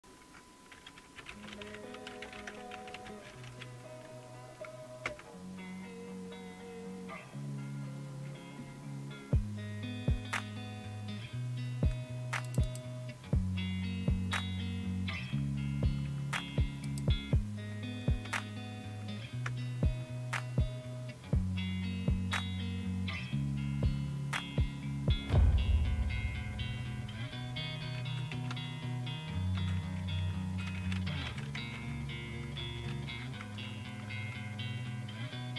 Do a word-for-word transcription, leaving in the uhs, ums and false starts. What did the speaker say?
(no speech)